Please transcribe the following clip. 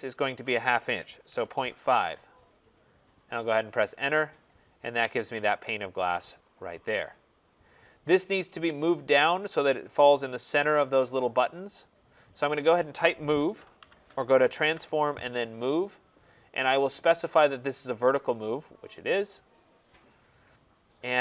is going to be a 1/2 inch, so 0.5. And I'll go ahead and press enter, and that gives me that pane of glass right there. This needs to be moved down so that it falls in the center of those little buttons. So I'm going to go ahead and type move, or go to transform and then move, and I will specify that this is a vertical move, which it is.